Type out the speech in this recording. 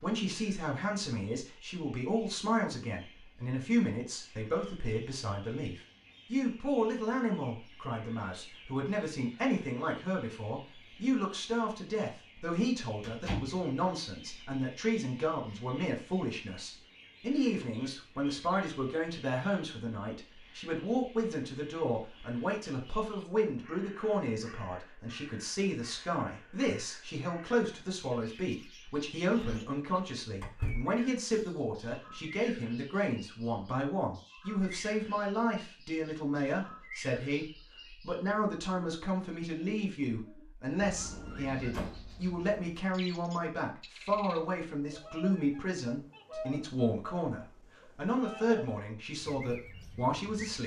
When she sees how handsome he is, she will be all smiles again, and in a few minutes they both appeared beside the leaf. "You poor little animal," cried the mouse, who had never seen anything like her before. "You look starved to death," though he told her that it was all nonsense, and that trees and gardens were mere foolishness. In the evenings, when the spiders were going to their homes for the night, she would walk with them to the door and wait till a puff of wind blew the corn ears apart and she could see the sky. This she held close to the swallow's beak, which he opened unconsciously, and when he had sipped the water, she gave him the grains one by one. "You have saved my life, dear little Maia," said he, "but now the time has come for me to leave you, unless," he added, "you will let me carry you on my back, far away from this gloomy prison in its warm corner." And on the third morning she saw that, while she was asleep,